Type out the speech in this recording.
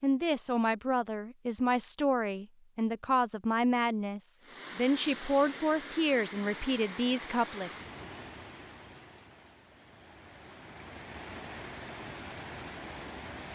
And this, O my brother, is my story, and the cause of my madness." Then she poured forth tears and repeated these couplets: